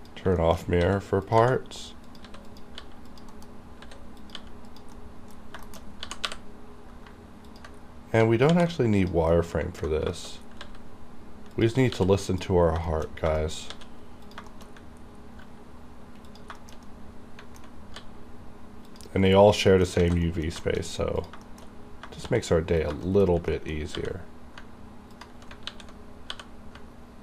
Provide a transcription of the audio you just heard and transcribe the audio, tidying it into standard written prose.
Turn off mirror for parts. And we don't actually need wireframe for this. We just need to listen to our heart, guys. And they all share the same UV space, so just makes our day a little bit easier.